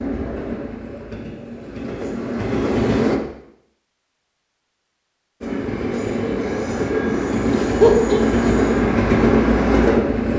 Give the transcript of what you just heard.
(no speech)